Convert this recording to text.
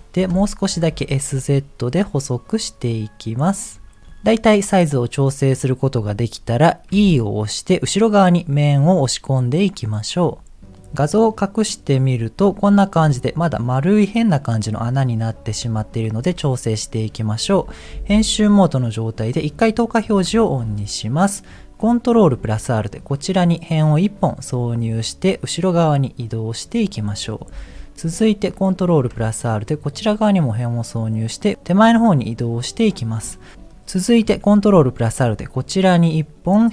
で、もう少しだけ SZ で細くしていきます。だいたいサイズを調整することができたら E を押して後ろ側に面を押し込んでいきましょう。画像を隠してみるとこんな感じでまだ丸い変な感じの穴になってしまっているので調整していきましょう。編集モードの状態で1回透過表示をオンにします。コントロールプラス R でこちらに辺を1本挿入して後ろ側に移動していきましょう。続いてコントロールプラス R でこちら側にも辺を挿入して手前の方に移動していきます。続いてコントロールプラス R でこちらに1本